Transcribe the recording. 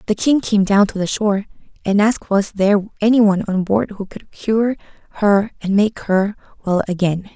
The king came down to the shore and asked was there anyone on board who could cure her and make her well again.